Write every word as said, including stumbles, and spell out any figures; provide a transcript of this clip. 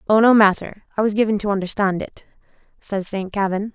Oh, no matter. I was given to understand it, says Saint Kavin.